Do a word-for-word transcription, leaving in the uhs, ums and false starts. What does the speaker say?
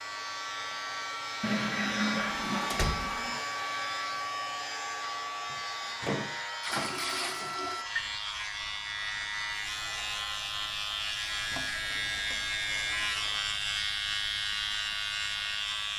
(no speech)